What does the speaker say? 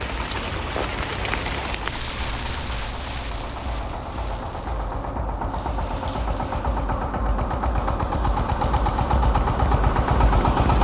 (no speech)